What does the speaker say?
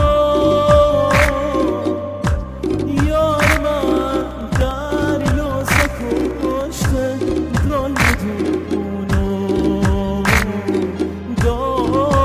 (no speech)